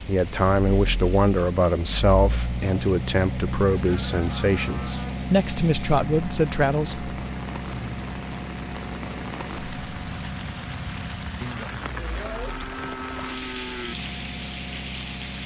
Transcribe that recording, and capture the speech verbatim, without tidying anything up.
He had time in which to wonder about himself and to attempt to probe his sensations. "Next to Miss Trotwood," said Traddles.